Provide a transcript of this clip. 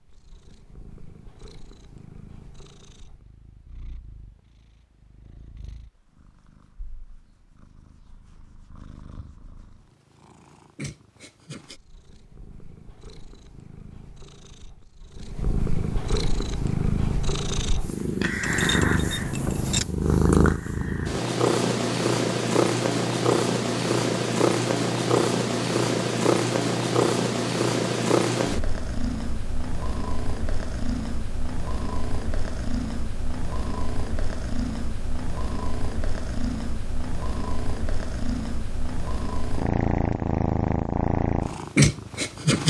(no speech)